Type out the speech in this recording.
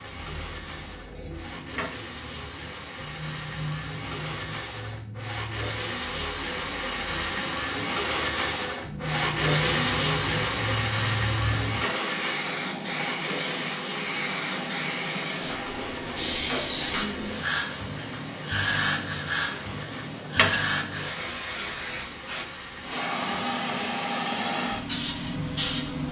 (no speech)